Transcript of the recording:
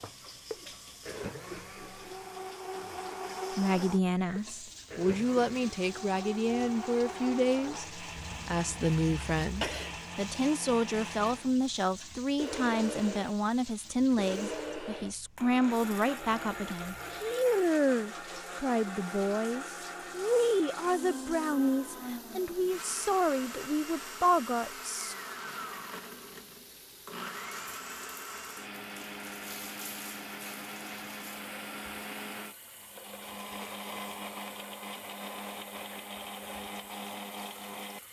Raggedy Ann asked. Would you let me take Raggedy Ann for a few days? Asked the new friend. The tin soldier fell from the shelf 3 times and bent one of his tin legs, but he scrambled right back up again. Here, cried the boys. We are the brownies, and we are sorry that we were boggarts.